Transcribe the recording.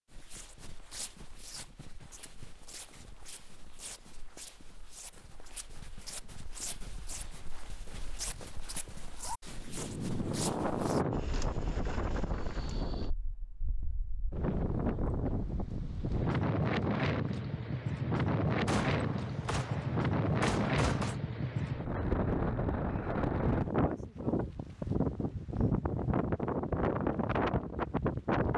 (no speech)